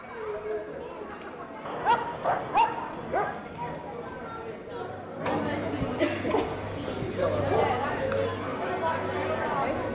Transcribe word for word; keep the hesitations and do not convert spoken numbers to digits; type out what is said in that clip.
(no speech)